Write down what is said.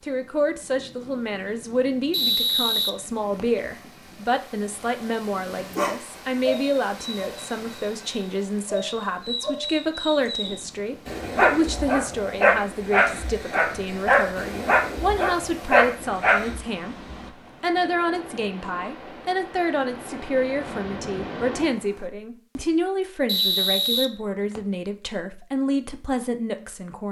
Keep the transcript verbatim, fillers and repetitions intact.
To record such little manners would indeed be to chronicle small beer, but in a slight memoir like this, I may be allowed to note some of those changes in social habits which give a color to history, but which the historian has the greatest difficulty in recovering. One house would pride itself on its ham, another on its game pie, and a third on its superior fruity or tansy pudding, continually fringed with irregular borders of native turf and lead to pleasant nooks and corners.